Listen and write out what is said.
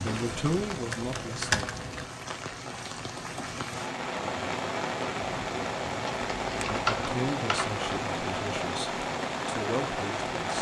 Number 2 was not listening. Chapter 2 has some shit issues. So well played, please.